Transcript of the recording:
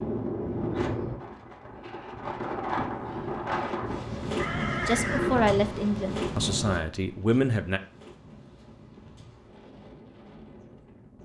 Just before I left England. Our society, women have